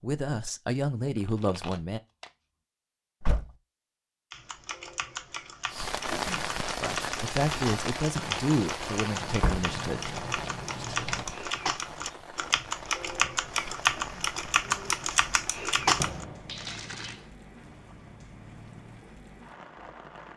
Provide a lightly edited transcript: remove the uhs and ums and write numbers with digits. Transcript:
With us, a young lady who loves one man. The fact is, it doesn't do for women to take the initiative.